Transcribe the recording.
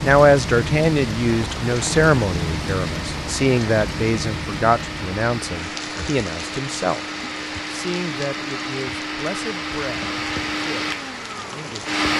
Now as D'Artagnan used no ceremony with Aramis, seeing that Bazin forgot to announce him, he announced himself. Seeing that it is blessed bread,